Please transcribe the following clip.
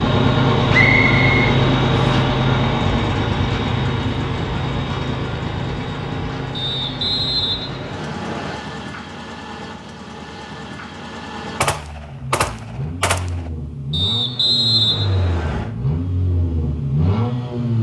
(no speech)